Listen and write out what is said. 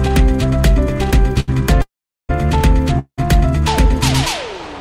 (no speech)